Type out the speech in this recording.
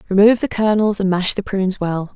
Remove the kernels and mash the prunes well.